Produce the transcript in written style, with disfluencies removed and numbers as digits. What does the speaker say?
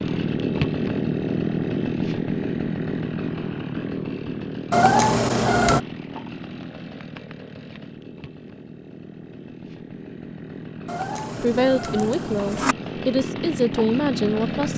prevailed in Wicklow. It is easy to imagine what must